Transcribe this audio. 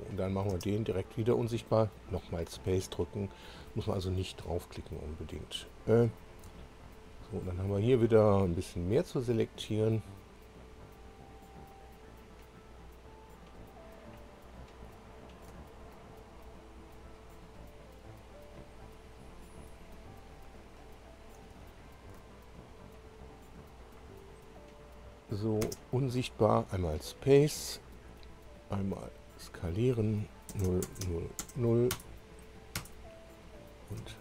Und dann machen wir den direkt wieder unsichtbar. Nochmal Space drücken. Muss man also nicht draufklicken unbedingt. So, dann haben wir hier wieder ein bisschen mehr zu selektieren. So, unsichtbar, einmal Space, einmal skalieren, 0, 0, 0 und